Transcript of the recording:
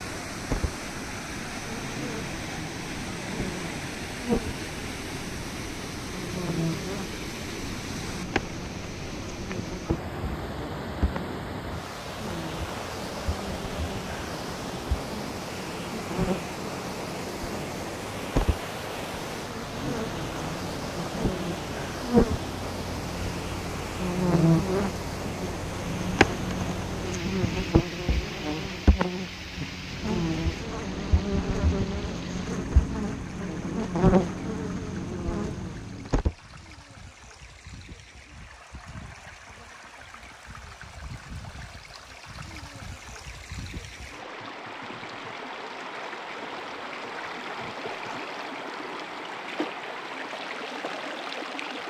(no speech)